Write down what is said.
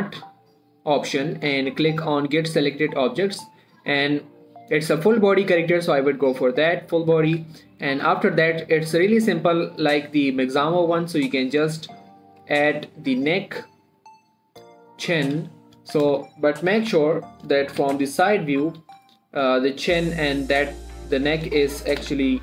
option and click on get selected objects, and it's a full body character, so I would go for that full body. And after that it's really simple like the Maxamo one, so you can just add the neck, chin, so but make sure that from the side view the chin and that the neck is actually